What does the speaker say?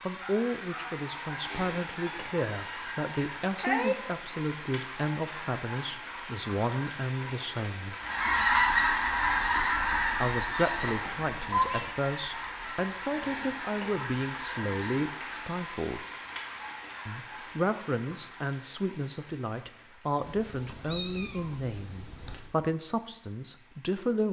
Of all which it is transparently clear that the essence of absolute good and of happiness is one and the same. I was dreadfully frightened at first, and felt as if I were being slowly stifled. Reverence and sweetness of delight are different only in name, but in substance differ no